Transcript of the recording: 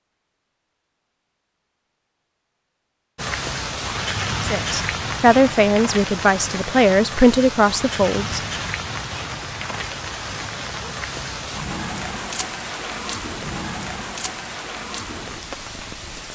6. Feather fans with advice to the players printed across the folds.